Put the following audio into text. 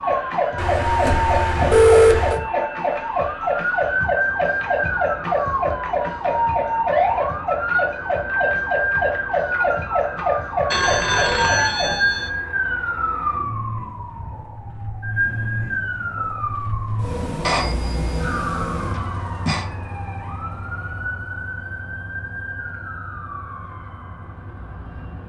(no speech)